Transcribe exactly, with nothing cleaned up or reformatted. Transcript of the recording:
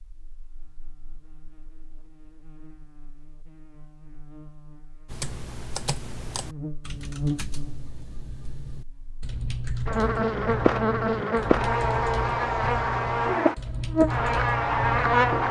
(no speech)